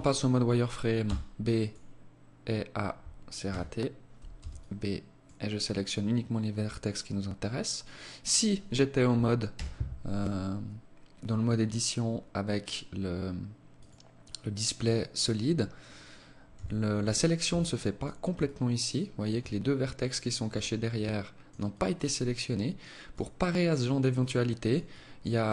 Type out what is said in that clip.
On passe au mode wireframe. B et A, c'est raté. B, et je sélectionne uniquement les vertex qui nous intéressent. Si j'étais au mode, dans le mode édition avec le display solide, la sélection ne se fait pas complètement ici. Vous voyez que les deux vertex qui sont cachés derrière n'ont pas été sélectionnés. Pour parer à ce genre d'éventualité, il y a